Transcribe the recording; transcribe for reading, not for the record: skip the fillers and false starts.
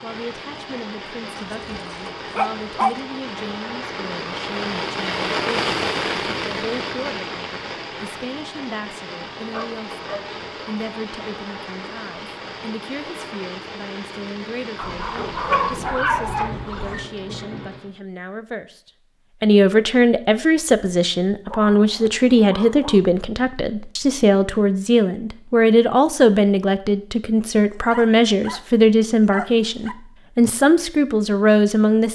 While the attachment of the Prince to Buckingham, while the timidity of James or the shame of Charles were very horrible, the Spanish ambassador, in Ariosto, endeavored to open the king's eyes, and to cure his fears by instilling greater fear. This whole system of negotiation Buckingham now reversed, and he overturned every supposition upon which the treaty had hitherto been conducted, to sail towards Zealand, where it had also been neglected to concert proper measures for their disembarkation, and some scruples arose among the